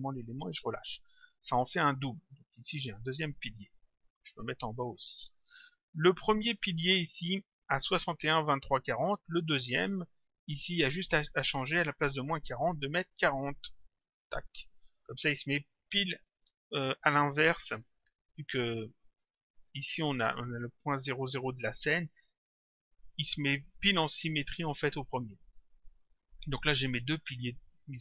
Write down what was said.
l'élément et je relâche. Ça en fait un double. Donc ici j'ai un deuxième pilier. Je peux mettre en bas aussi. Le premier pilier ici à 61, 23, 40. Le deuxième, ici il y a juste à changer à la place de moins 40, de mettre 40. Tac. Comme ça il se met pile à l'inverse, vu que ici on a le point 00 de la scène. Il se met pile en symétrie en fait au premier. Donc là j'ai mes deux piliers